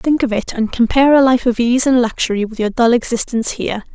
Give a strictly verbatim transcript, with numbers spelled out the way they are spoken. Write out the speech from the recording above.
Think of it and compare a life of ease and luxury with your dull existence here.